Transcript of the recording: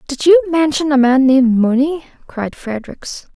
"Did you mention a man named Mooney?" cried Fredericks.